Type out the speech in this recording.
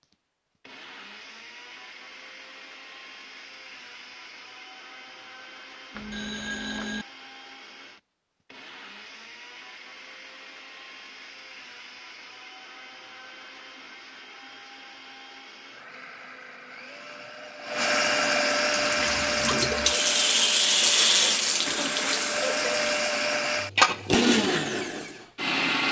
(no speech)